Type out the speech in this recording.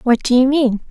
What do you mean?